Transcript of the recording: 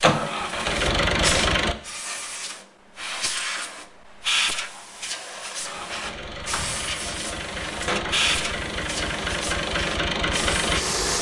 (no speech)